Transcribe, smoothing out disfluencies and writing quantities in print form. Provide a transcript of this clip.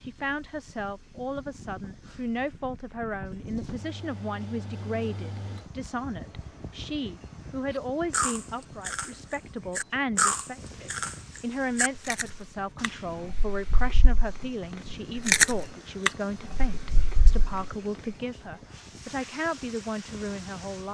She found herself all of a sudden, through no fault of her own, in the position of one who is degraded, dishonoured. She, who had always been upright, respectable, and respected. In her immense effort for self-control, for repression of her feelings, she even thought that she was going to faint. Mr. Parker will forgive her, but I cannot be the one to ruin her whole life.